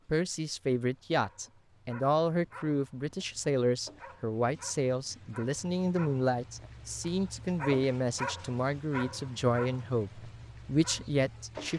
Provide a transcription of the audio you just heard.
Percy's favorite yacht, and all her crew of British sailors, her white sails glistening in the moonlight, seemed to convey a message to Marguerite of joy and hope, which yet she